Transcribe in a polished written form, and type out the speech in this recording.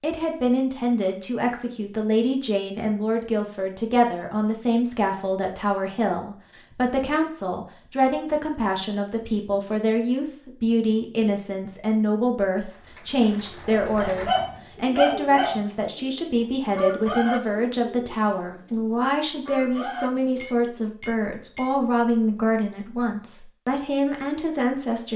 It had been intended to execute the Lady Jane and Lord Guilford together on the same scaffold at Tower Hill, but the council, dreading the compassion of the people for their youth, beauty, innocence, and noble birth, changed their orders, and gave directions that she should be beheaded within the verge of the tower. And why should there be so many sorts of birds, all robbing the garden at once? Let him and his ancestors